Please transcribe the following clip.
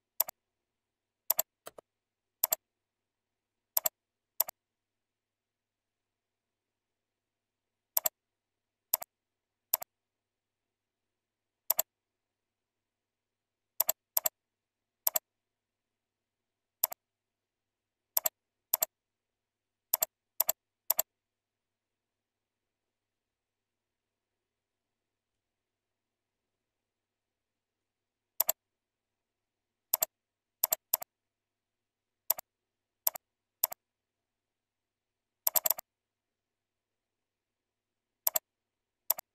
(no speech)